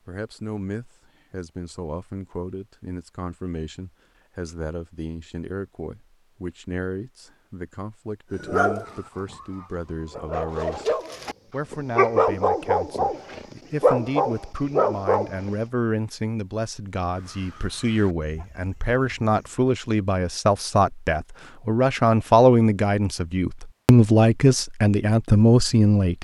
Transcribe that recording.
Perhaps no myth has been so often quoted in its confirmation as that of the ancient Iroquois, which narrates the conflict between the first two brothers of our race. Wherefore now obey my counsel. If indeed with prudent mind and reverencing the blessed gods ye pursue your way, and perish not foolishly by a self-sought death, or rush on following the guidance of youth, of Lycus and the Anthemosian lake,